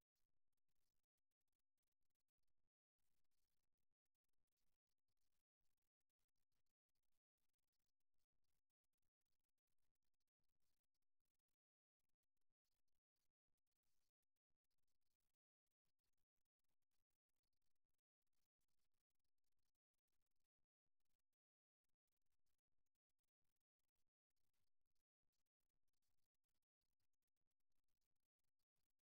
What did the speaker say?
(no speech)